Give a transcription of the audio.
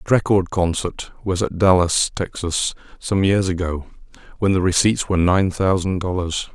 record concert was at Dallas, Texas, some years ago, when the receipts were $9,000.